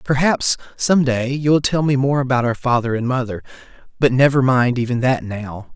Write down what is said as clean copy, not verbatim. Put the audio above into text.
Perhaps someday you'll tell me more about our father and mother, but never mind even that now.